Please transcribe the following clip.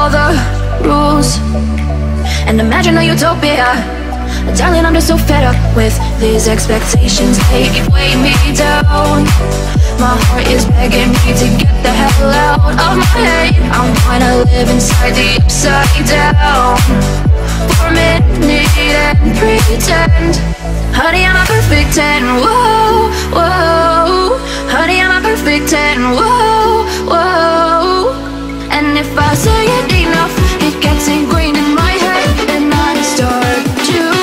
all the rules and imagine a utopia. Darling, I'm just so fed up with these expectations. They weigh me down. My heart is begging me to get the hell out of my head. I'm gonna live inside the upside down for a minute and pretend. Honey, I'm a perfect 10, whoa, whoa. Honey, I'm a perfect 10, whoa, whoa. And if I say it enough, it gets ingrained in my head, and I start to